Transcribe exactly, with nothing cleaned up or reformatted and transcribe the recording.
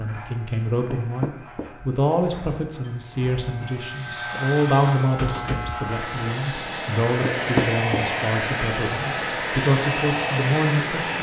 King came robed in white, with all his prophets and seers and magicians, all down the marble steps to bless the land, and all that stood around as far as the purple, because it was the morning festival.